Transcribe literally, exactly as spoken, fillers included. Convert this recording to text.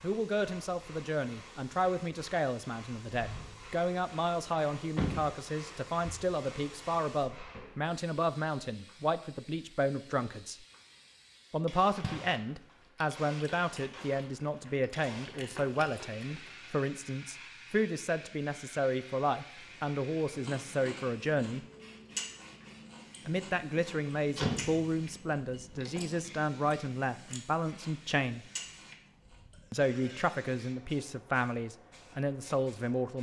Who will gird himself for the journey, and try with me to scale this mountain of the dead? Going up miles high on human carcasses, to find still other peaks far above, mountain above mountain, white with the bleached bone of drunkards. On the path of the end, as when without it the end is not to be attained, or so well attained, for instance, food is said to be necessary for life, and a horse is necessary for a journey. Amid that glittering maze of ballroom splendours, diseases stand right and left, in balance and chain. So read traffickers in the peace of families, and in the souls of immortal